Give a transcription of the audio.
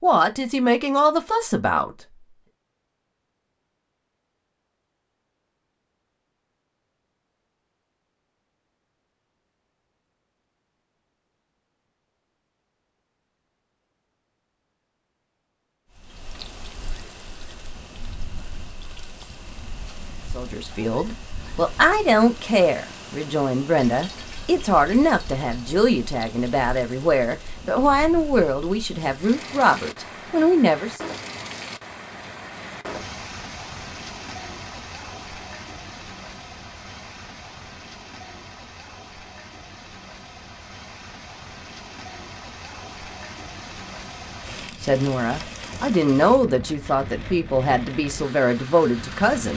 What is he making all the fuss about?" Soldier's Field. "Well, I don't care," rejoined Brenda. "It's hard enough to have Julia tagging about everywhere, but why in the world we should have Ruth Roberts when we never see her." Said Nora, "I didn't know that you thought that people had to be so very devoted to cousins."